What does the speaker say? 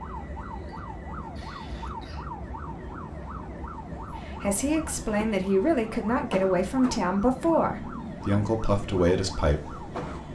As he explained that he really could not get away from town before. The uncle puffed away at his pipe.